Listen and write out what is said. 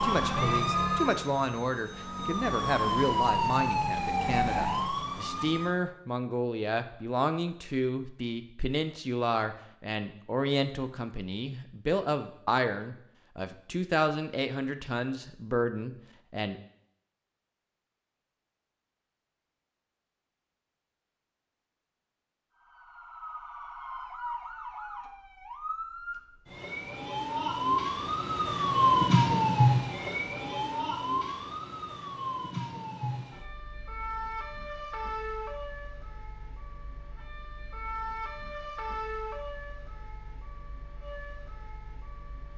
Too much police, too much law and order. You can never have a real live mining camp in Canada. Steamer Mongolia, belonging to the Peninsular and Oriental Company, built of iron of 2,800 tons burden and